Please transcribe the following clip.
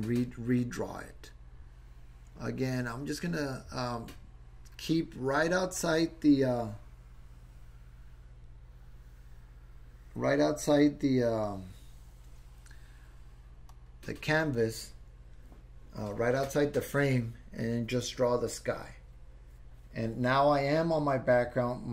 redraw it. Again, I'm just gonna keep right outside the canvas, right outside the frame, and just draw the sky. And now I am on my background.